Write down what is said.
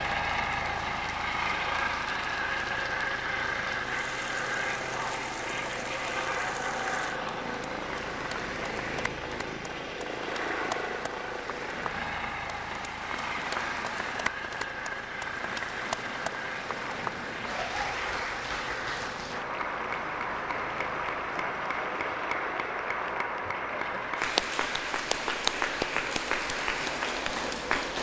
(no speech)